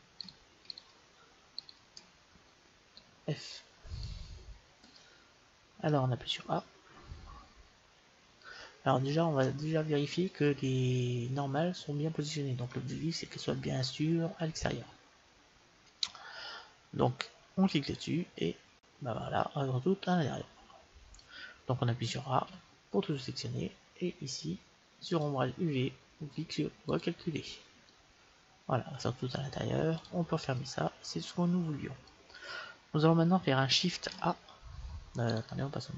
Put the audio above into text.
F. Alors on appuie sur A. Alors déjà on va vérifier que les normales sont bien positionnées. Donc l'objectif c'est qu'elles soient bien sûr à l'extérieur. Donc on clique là-dessus et bah voilà, on retrouve tout à l'intérieur. Donc on appuie sur A pour tout sélectionner et ici sur ombrage UV on clique sur recalculer. Voilà, ça tout à l'intérieur. On peut fermer ça, c'est ce que nous voulions. Nous allons maintenant faire un Shift A. Attendez, on passe au